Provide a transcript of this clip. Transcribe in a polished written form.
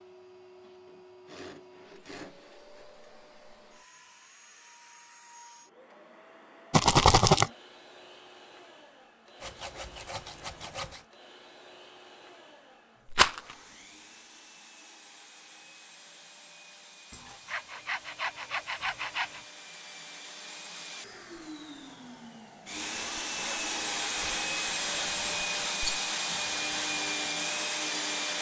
(no speech)